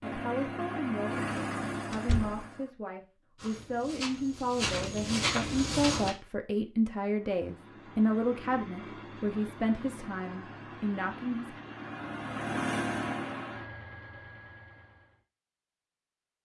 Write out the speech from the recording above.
Powerful and wealthy, having lost his wife, was so inconsolable that he shut himself up for 8 entire days in a little cabinet where he spent his time in knocking his